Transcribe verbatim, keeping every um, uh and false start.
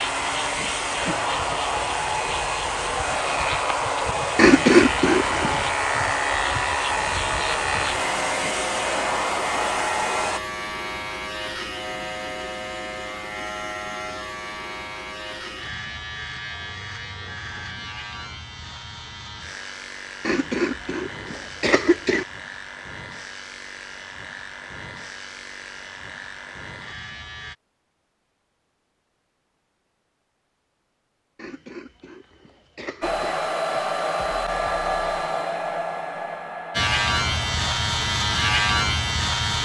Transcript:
(no speech)